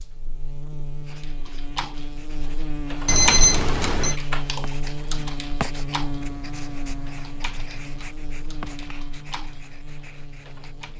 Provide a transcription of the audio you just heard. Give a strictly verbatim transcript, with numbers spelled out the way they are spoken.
(no speech)